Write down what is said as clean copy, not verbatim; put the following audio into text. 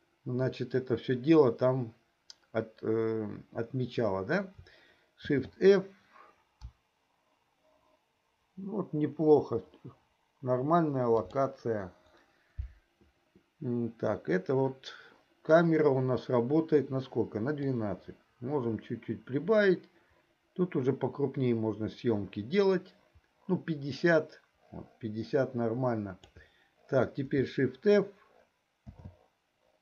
Значит, это все дело там отмечало, да? Shift-F. Вот неплохо. Нормальная локация. Так, это вот камера у нас работает на сколько? На 12. Можем чуть-чуть прибавить. Тут уже покрупнее можно съемки делать. Ну, 50. Вот, 50 нормально. Так, теперь Shift-F.